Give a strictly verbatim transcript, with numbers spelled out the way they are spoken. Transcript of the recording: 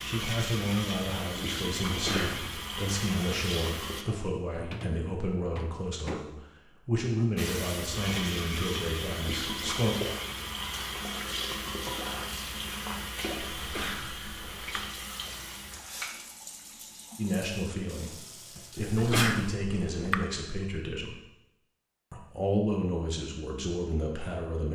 She passed a warning by the houses facing the sea, glistening on the shore, the footway, and the open road close to them, which illuminated by the slanting moon to a great brightness, spoke. The national feeling, if noise may be taken as an index of patriotism, all low noises were absorbed in the power of the